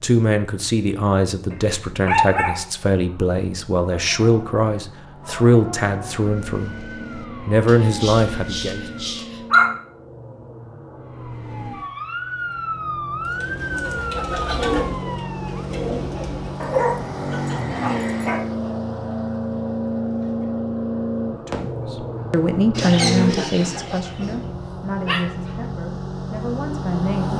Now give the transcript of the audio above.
Two men could see the eyes of the desperate antagonists fairly blaze, while their shrill cries thrilled Tad through and through. Never in his life had he gazed. Whitney, turning around to face his questioner, not even Mrs. Pepper, never once by name.